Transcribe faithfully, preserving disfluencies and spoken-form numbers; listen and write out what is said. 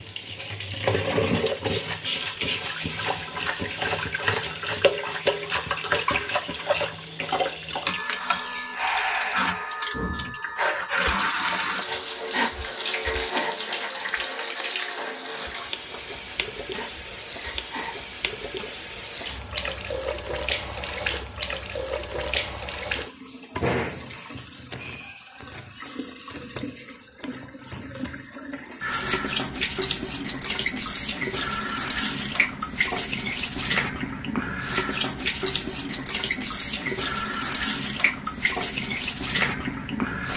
(no speech)